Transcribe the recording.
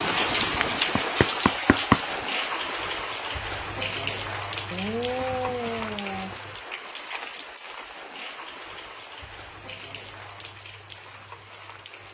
(no speech)